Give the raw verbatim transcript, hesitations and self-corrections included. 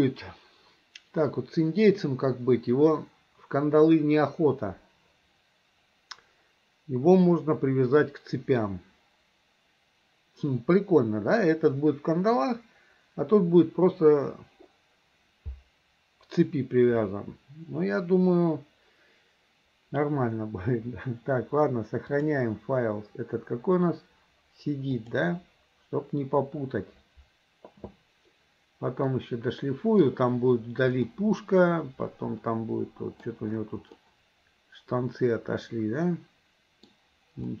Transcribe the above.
Так вот, с индейцем как быть? Его в кандалы неохота. Его можно привязать к цепям. Прикольно, да? Этот будет в кандалах, а тот будет просто к цепи привязан. Но я думаю, нормально будет. Так, ладно, сохраняем файл. Этот какой у нас сидит, да? Чтоб не попутать. Потом еще дошлифую, там будет вдали пушка, потом там будет, вот что-то у него тут штанцы отошли, да?